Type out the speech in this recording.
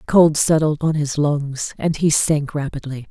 Cold settled on his lungs, and he sank rapidly.